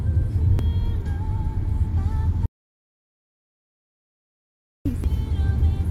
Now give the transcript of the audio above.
(no speech)